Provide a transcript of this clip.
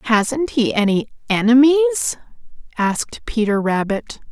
"Hasn't he any enemies?" asked Peter Rabbit.